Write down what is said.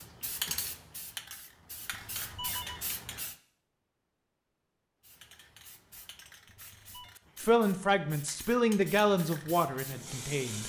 Fell in fragments, spilling the gallons of water it had contained.